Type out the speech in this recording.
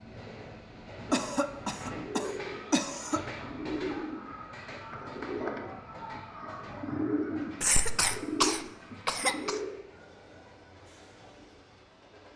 (no speech)